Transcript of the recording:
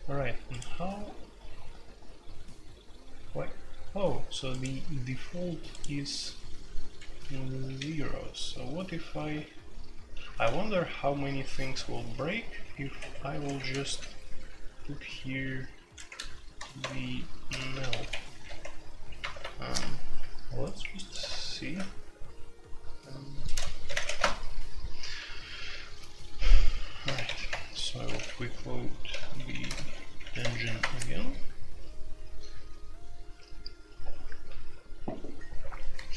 Alright, how? What? Oh, so the default is 0. So what if I wonder how many things will break if I will just put here the null. Let's just see. Right, so I will quick load the engine again.